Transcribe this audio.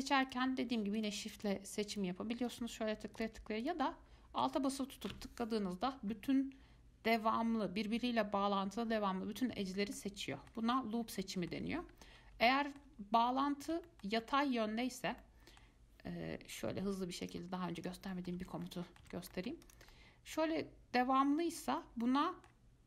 Seçerken dediğim gibi yine shift'le seçim yapabiliyorsunuz. Şöyle tıklaya ya da alta basılı tutup tıkladığınızda bütün devamlı, birbiriyle bağlantılı devamlı bütün edge'leri seçiyor. Buna loop seçimi deniyor. Eğer bağlantı yatay yöndeyse şöyle hızlı bir şekilde daha önce göstermediğim bir komutu göstereyim. Şöyle devamlıysa buna